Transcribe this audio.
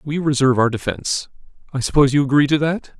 We reserve our defense. I suppose you agree to that?